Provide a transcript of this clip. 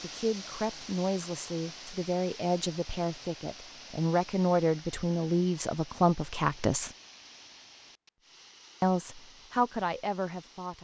The kid crept noiselessly to the very edge of the pear thicket and reconnoitered between the leaves of a clump of cactus. Else, how could I ever have thought